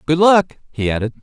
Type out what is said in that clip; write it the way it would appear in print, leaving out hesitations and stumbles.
Good luck, he added.